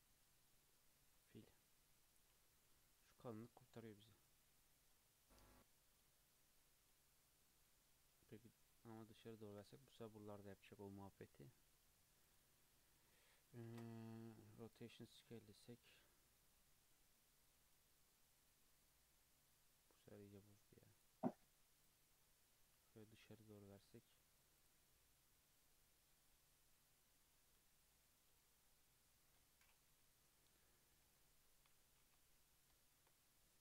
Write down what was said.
Fil. Şu kalınlık kurtarıyor bizi. Peki ama dışarı doğru versek bu sefer buralarda yapacak o muhabbeti. Rotation scale desek bu sefer iyice bozdu ya. Şöyle dışarı doğru versek